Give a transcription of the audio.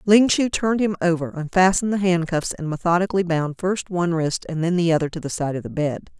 Ling Chu turned him over, unfastened the handcuffs, and methodically bound first one wrist and then the other to the side of the bed.